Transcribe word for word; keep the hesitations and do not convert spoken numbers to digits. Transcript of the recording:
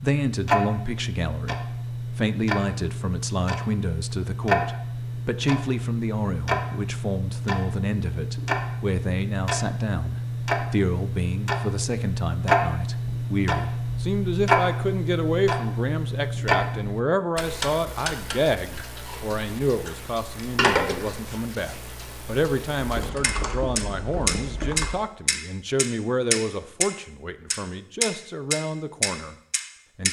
They entered the long picture gallery, faintly lighted from its large windows to the court, but chiefly from the oriel which formed the northern end of it, where they now sat down, the Earl being, for the second time that night, weary. Seemed as if I couldn't get away from Graham's extract, and wherever I saw it, I gagged, for I knew it was costing me money that wasn't coming back. But every time I started to draw on my horns, Jim talked to me and showed me where there was a fortune waiting for me just around the corner.